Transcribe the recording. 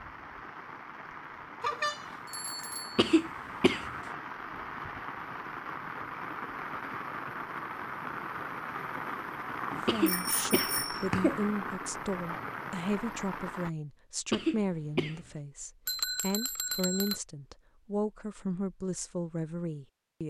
With an inward storm, a heavy drop of rain struck Marian in the face, and, for an instant, woke her from her blissful reverie.